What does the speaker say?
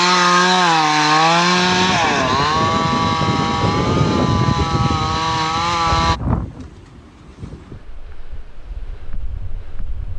(no speech)